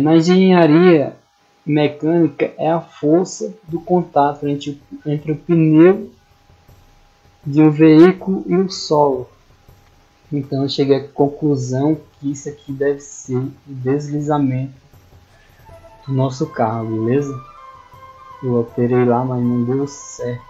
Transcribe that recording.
Na engenharia mecânica é a força do contato entre o pneu de um veículo e o solo. Então eu cheguei à conclusão que isso aqui deve ser o deslizamento do nosso carro, beleza? Eu operei lá, mas não deu certo.